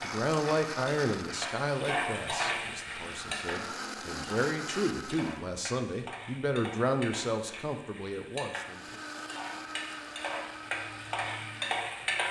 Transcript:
ground like iron and the sky like brass, as the parson said. And very true, too, last Sunday. You'd better drown yourselves comfortably at once.